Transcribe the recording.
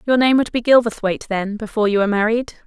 Your name would be Gilverthwaite, then, before you were married?